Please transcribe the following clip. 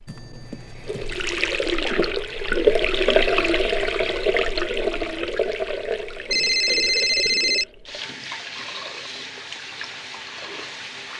(no speech)